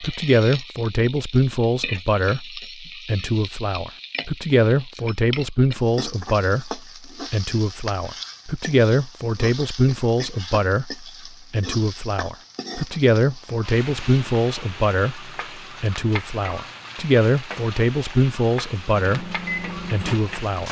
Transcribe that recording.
Cook together 4 tablespoonfuls of butter and 2 of flour. Cook together 4 tablespoonfuls of butter and 2 of flour. Cook together 4 tablespoonfuls of butter and 2 of flour. Cook together 4 tablespoonfuls of butter and 2 of flour. Together 4 tablespoonfuls of butter and 2 of flour.